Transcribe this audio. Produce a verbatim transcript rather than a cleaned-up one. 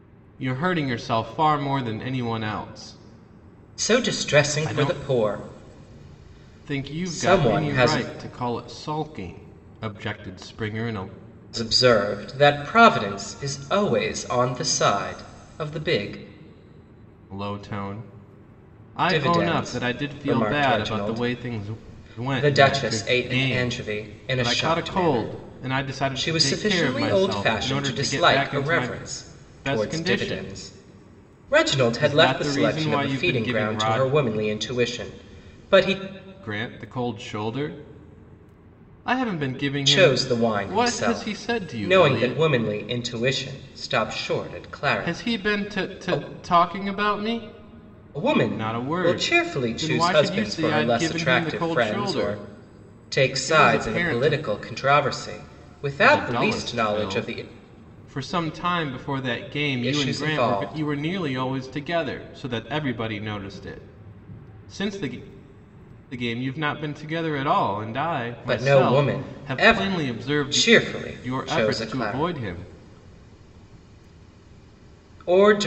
You're hurting yourself far more than anyone else. So distressing for the poor. Think you've got any right to call it sulking, objected Springer in a... observed that Providence is always on the side of the big. Low tone. I own up that I did feel bad about the way things went. The Duchess ate an anchovy in a shocked manner. I caught a cold, and I decided to take care of myself in order to get back into my best condition. She was sufficiently old-fashioned to dislike irreverence towards dividends. Reginald had left the selection of a feeding ground to her womanly intuition, but he... Grant the cold shoulder? I haven't been giving him... chose the wine himself. What has he said to you, knowing Elliot? That womanly intuition stopped short at Clara. Has he been to, to oh. talking about me? A woman Not a word. will cheerfully choose husbands for her less attractive friends shoulder? or take sides in a political controversy without the least knowledge of the... For some time before that game, you and Grant were, you were nearly always together, so that everybody noticed it. Since the, the game, you've not been together at all, and I, but myself, no woman have plainly observed cheerfully your efforts to avoid him. Or